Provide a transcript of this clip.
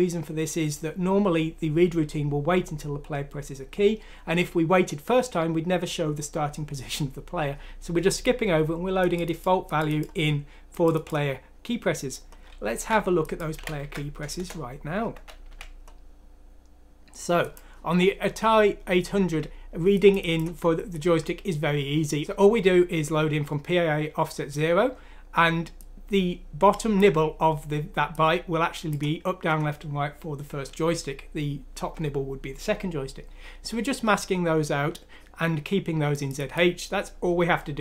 The reason for this is that normally the read routine will wait until the player presses a key, and if we waited first time we'd never show the starting position of the player. So we're just skipping over and we're loading a default value in for the player key presses. Let's have a look at those player key presses right now. So on the Atari 800, reading in for the joystick is very easy. So all we do is load in from PIA offset 0, and the bottom nibble of that byte will actually be up, down, left and right for the first joystick. The top nibble would be the second joystick. So we're just masking those out and keeping those in ZH. That's all we have to do.